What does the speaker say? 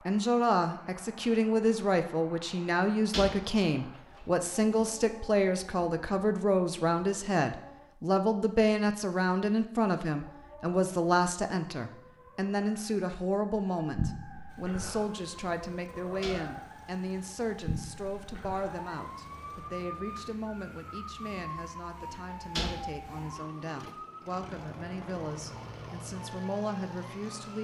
Enjolras, executing with his rifle, which he now used like a cane, what single-stick players call the covered rose round his head, leveled the bayonets around and in front of him, and was the last to enter. And then ensued a horrible moment, when the soldiers tried to make their way in, and the insurgents strove to bar them out. But they had reached a moment when each man has not the time to meditate on his own death. Welcome at many villas, and since Romola had refused to leave